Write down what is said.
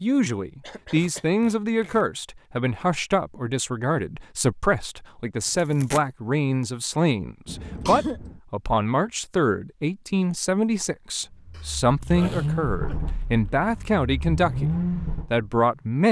Usually, these things of the accursed have been hushed up or disregarded, suppressed like the 7 black rains of Slains. But upon March 3rd, 1876, something occurred in Bath County, Kentucky, that brought many